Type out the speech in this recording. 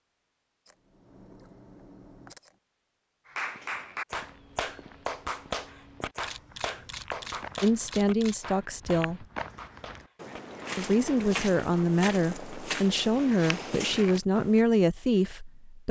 In standing stock still, reasoned with her on the matter, and shown her that she was not merely a thief,